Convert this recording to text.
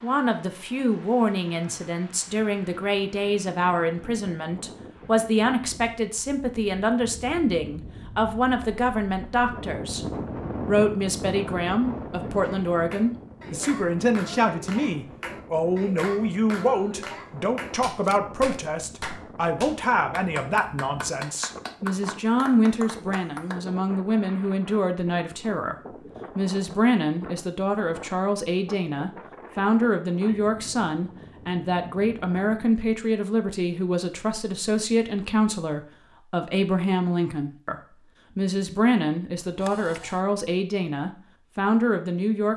One of the few warning incidents during the grey days of our imprisonment was the unexpected sympathy and understanding of one of the government doctors, wrote Miss Betty Graham of Portland, Oregon. The superintendent shouted to me, "Oh, no, you won't. Don't talk about protest. I won't have any of that nonsense." Mrs. John Winters Brannan was among the women who endured the Night of Terror. Mrs. Brannan is the daughter of Charles A. Dana, founder of the New York Sun, and that great American patriot of liberty who was a trusted associate and counselor of Abraham Lincoln. Mrs. Brannan is the daughter of Charles A. Dana, founder of the New York